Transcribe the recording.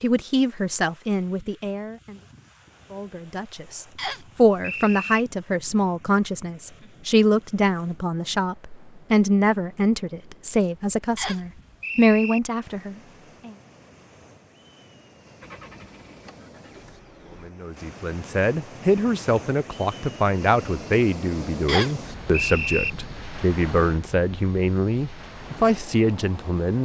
She would heave herself in with the air and vulgar duchess, for from the height of her small consciousness she looked down upon the shop, and never entered it save as a customer. Mary went after her. Woman, Nosy Flynn said, hid herself in a clock to find out what they do be doing. The subject, Davy Byrne said humanely. If I see a gentleman